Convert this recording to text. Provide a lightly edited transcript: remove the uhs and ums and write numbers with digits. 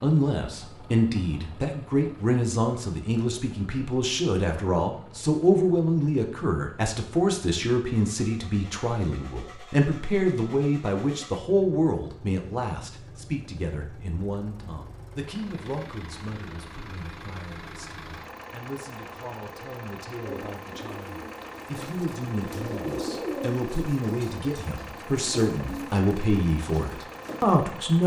Unless, indeed, that great renaissance of the English-speaking people should, after all, so overwhelmingly occur as to force this European city to be trilingual and prepare the way by which the whole world may at last speak together in one tongue. The King of Lochlin's mother was putting in a fire at this time, and listened to Carl telling the tale about the child. If you will do me all this, and will put me in a way to get him, for certain I will pay ye for it. Oh, 'twas no